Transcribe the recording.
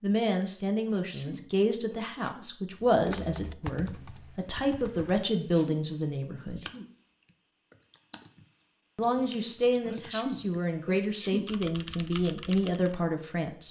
The man, standing motionless, gazed at the house, which was, as it were, a type of the wretched buildings of the neighborhood. "As long as you stay in this house you are in greater safety than you can be in any other part of France,"